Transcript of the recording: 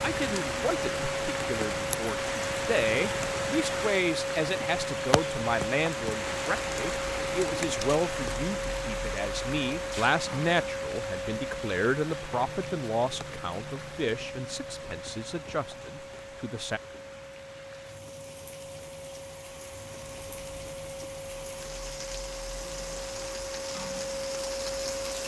I didn't want it particularly for today, leastways as it has to go to my landlord directly. It was as well for you to keep it as me. Last natural had been declared and the profit and loss account of fish and sixpences adjusted to the